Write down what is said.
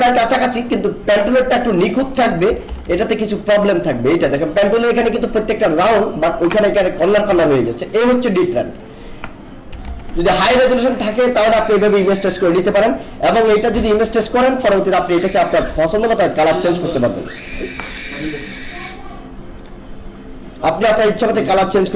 প্রায় কাছাকাছি, কিন্তু প্যান্টুলেটটা একটু নিখুঁত থাকবে, এটাতে কিছু প্রবলেম থাকবে। এটা দেখেন প্যান্টুলের এখানে কিন্তু প্রত্যেকটা রাউন্ড, বাট ওইখানে কর্নার কর্নার হয়ে গেছে। এই হচ্ছে ডিফারেন্ট। যদি হাই রেজলিউশন থাকে তাহলে আপনি এইভাবে ইমেজ টেস্ট করে নিতে পারেন, এবং এটা যদি ইমেজ টেস্ট করেন পরবর্তীতে আপনি এটাকে আপনার পছন্দ মতো কালার চেঞ্জ করতে পারবেন। আপনি আপনার ইচ্ছা মতো কালার চেঞ্জ